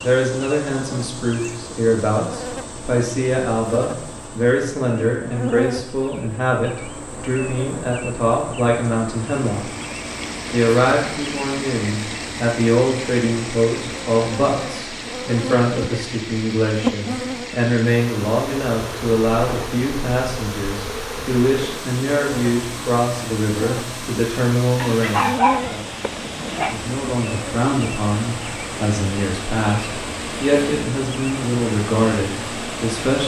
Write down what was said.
There is another handsome spruce hereabouts, Picea alba, very slender and graceful in habit, drooping at the top like a mountain hemlock. We arrived before noon at the old trading post called Buck's, in front of the Stickeen Glacier, and remained long enough to allow a few passengers who wished a nearer view to cross the river to the terminal moraine. It is no longer frowned upon, as in years past, yet it has been little regarded, especially